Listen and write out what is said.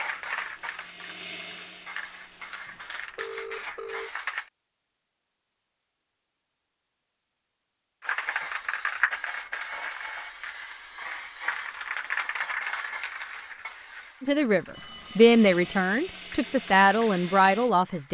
To the river. Then they returned, took the saddle and bridle off his